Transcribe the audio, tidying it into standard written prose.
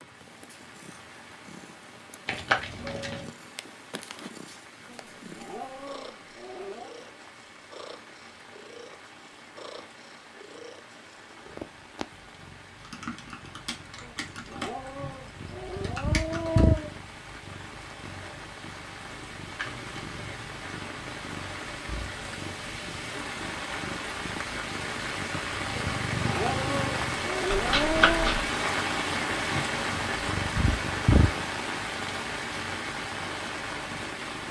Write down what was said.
(no speech)